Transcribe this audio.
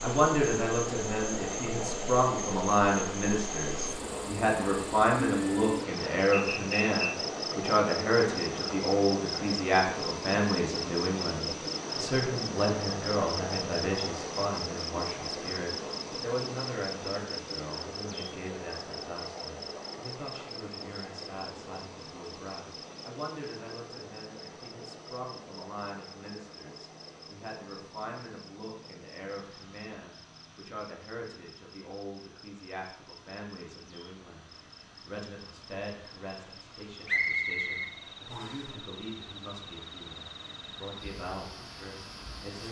I wondered as I looked at him if he had sprung from a line of ministers. He had the refinement of look and air of command, which are the heritage of the old ecclesiastical families of New England. A certain light-haired girl having vivacious fun in a martial spirit. There was another and darker girl who had been gazing at her constantly. He thought she grew demure and sad, sliding his blue brow. I wondered as I looked at him if he had sprung from a line of ministers. He had the refinement of look and air of command, which are the heritage of the old ecclesiastical families of New England. The regiment was fed, caressed, station after station, and the youth had believed he must be a hero. Won't be about first.